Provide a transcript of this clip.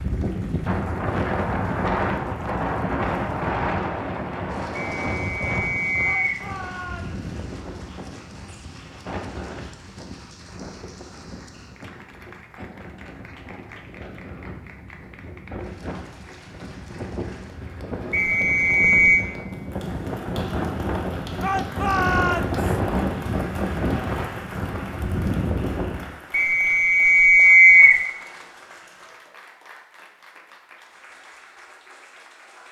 (no speech)